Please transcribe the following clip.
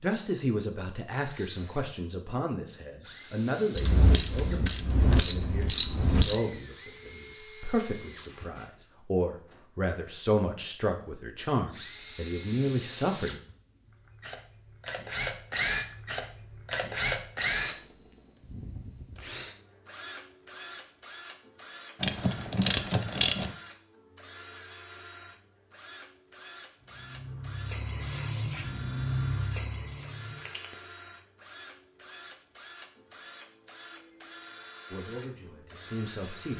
Just as he was about to ask her some questions upon this head, another lady opened and appeared perfectly surprised, or rather so much struck with her charm that he had nearly suffered. Was overjoyed to see himself seated